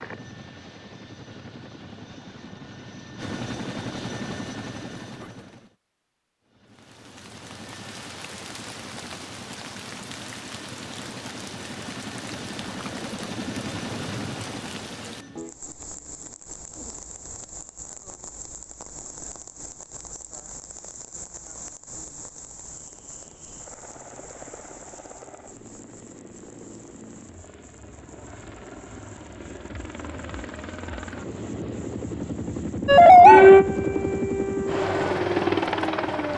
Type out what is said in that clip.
(no speech)